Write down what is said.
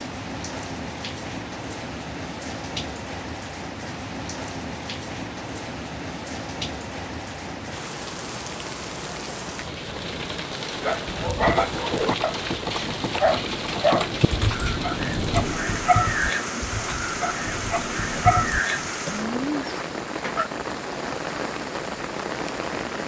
(no speech)